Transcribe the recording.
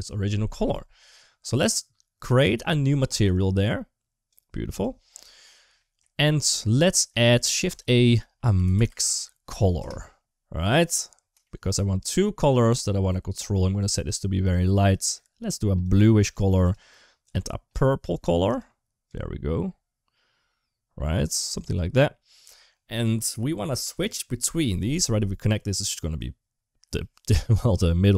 its original color. So let's create a new material there. Beautiful. And let's add Shift-A, a mix color. All right. Because I want two colors that I want to control. I'm going to set this to be very light. Let's do a bluish color and a purple color. There we go. Right, something like that. And we want to switch between these, right? If we connect this, it's just going to be the middle